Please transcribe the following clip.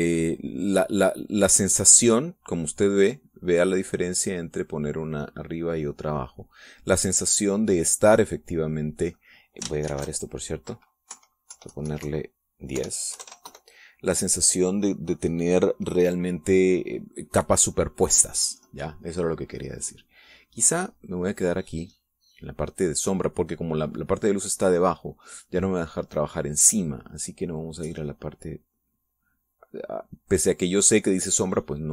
La sensación, como usted vea la diferencia entre poner una arriba y otra abajo. La sensación de estar efectivamente, voy a grabar esto por cierto, voy a ponerle 10. La sensación de tener realmente capas superpuestas, ¿ya? Eso era lo que quería decir. Quizá me voy a quedar aquí, en la parte de sombra, porque como la parte de luz está debajo, ya no me va a dejar trabajar encima, así que no vamos a ir a la parte, pese a que yo sé que dice sombra, pues no.